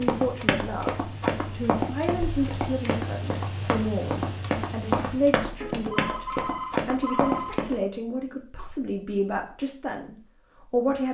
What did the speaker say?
Fortunate enough to his violently slipping forward and his legs tripping about, and he began speculating what he could possibly be about just then, or what he had